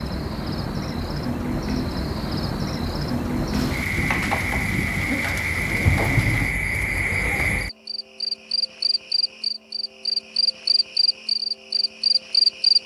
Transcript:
(no speech)